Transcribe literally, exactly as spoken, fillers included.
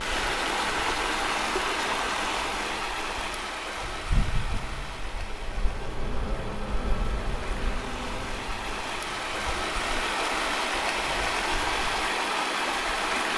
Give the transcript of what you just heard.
(no speech)